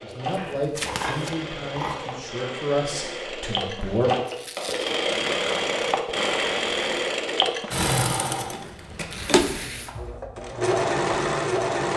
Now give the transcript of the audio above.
It's not like entry time too short for us to abort.